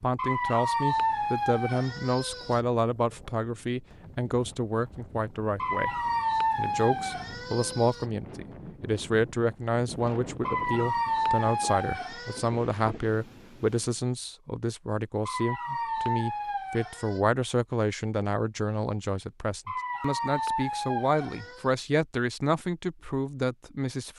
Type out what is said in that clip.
Ponting tells me that Debenham knows quite a lot about photography and goes to work in quite the right way. The jokes of a small community. It is rare to recognize one which would appeal to an outsider, but some of the happier witticisms of this article seem to me fit for wider circulation than our journal enjoys at present. I must not speak so widely, for as yet there is nothing to prove that Mrs.